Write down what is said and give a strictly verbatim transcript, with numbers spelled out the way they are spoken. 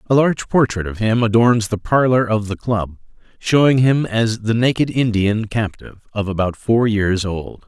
A large portrait of him adorns the parlor of the club, showing him as the naked Indian captive of about four years old.